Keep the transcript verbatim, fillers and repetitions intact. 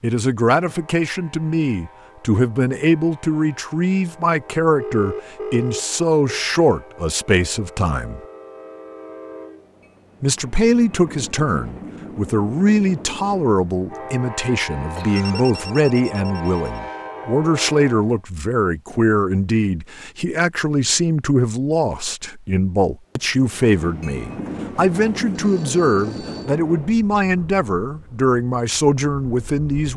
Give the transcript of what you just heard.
It is a gratification to me to have been able to retrieve my character in so short a space of time. Mister Paley took his turn with a really tolerable imitation of being both ready and willing. Warder Slater looked very queer indeed. He actually seemed to have lost in bulk. Which you favored me. I ventured to observe that it would be my endeavor during my sojourn within these